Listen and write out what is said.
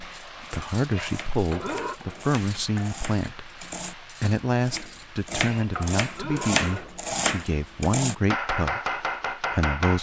The harder she pulled, the firmer seemed the plant, and at last, determined not to be beaten, she gave one great tug, and the rose